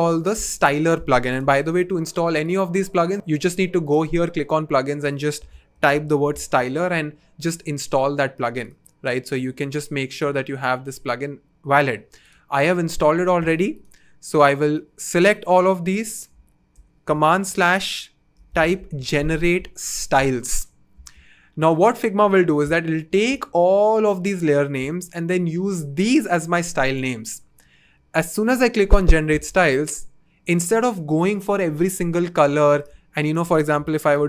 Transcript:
the Styler plugin. And by the way, to install any of these plugins, you just need to go here, click on plugins and just type the word Styler and just install that plugin, right? So you can just make sure that you have this plugin valid. I have installed it already. So I will select all of these, command/type generate styles. Now what Figma will do is that it will take all of these layer names and then use these as my style names. As soon as I click on generate styles, instead of going for every single color and, you know, for example, if I were